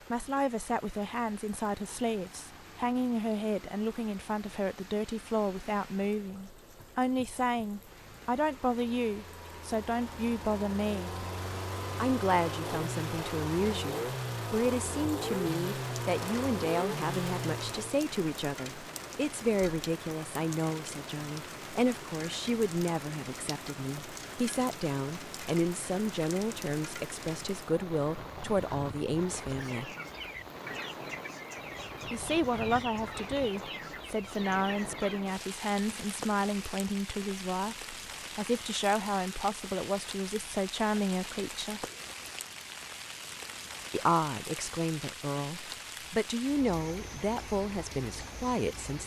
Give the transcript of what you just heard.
Maslova sat with her hands inside her sleeves, hanging her head and looking in front of her at the dirty floor without moving, only saying, "I don't bother you, so don't you bother me." I'm glad you found something to amuse you, for it has seemed to me that you and Dale haven't had much to say to each other. It's very ridiculous, I know, said Johnny, and of course she would never have accepted me. He sat down and in some general terms expressed his goodwill toward all the Ames family. "You see what a lot I have to do," said Fanarin, spreading out his hands and smiling, pointing to his wife, as if to show how impossible it was to resist so charming a creature. "Odd," exclaimed the Earl. "But do you know, that bull has been as quiet since